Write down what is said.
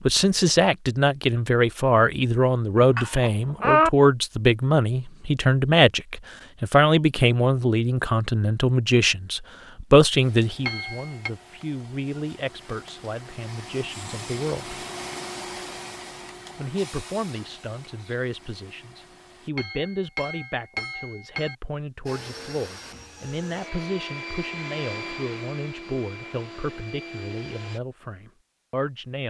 But since his act did not get him very far, either on the road to fame or towards the big money, he turned to magic, and finally became one of the leading continental magicians, boasting that he was one of the few really expert sleight-of-hand magicians of the world. When he had performed these stunts in various positions, he would bend his body backward till his head pointed towards the floor, and in that position push a nail through a 1-inch board held perpendicularly in a metal frame. Large nail